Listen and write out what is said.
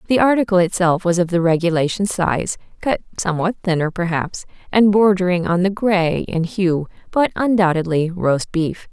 The article itself was of the regulation size, cut somewhat thinner perhaps, and bordering on the gray in hue, but undoubtedly roast beef.